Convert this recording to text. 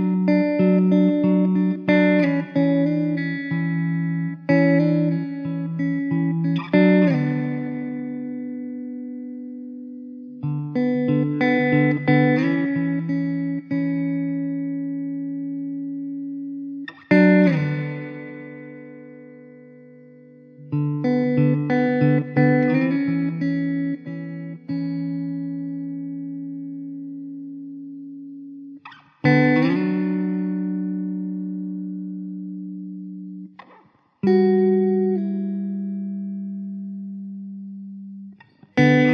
(no speech)